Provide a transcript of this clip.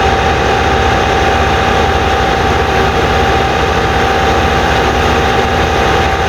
(no speech)